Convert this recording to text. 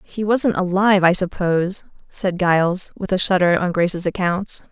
"He wasn't alive, I suppose," said Giles, with a shudder on Grace's account.